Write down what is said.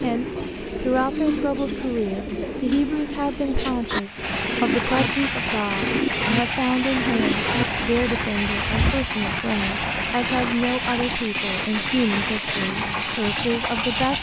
Hence, throughout their troubled career, the Hebrews have been conscious of the presence of God, and have found in Him their defender and personal friend, as has no other people in human history. Churches of the best